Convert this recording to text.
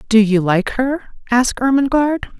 "Do you like her?" asked Ermengarde.